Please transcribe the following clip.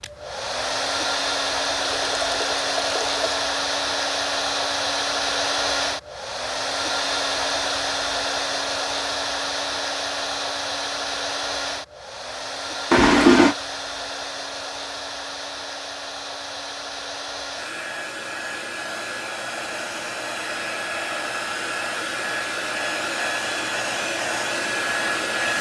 (no speech)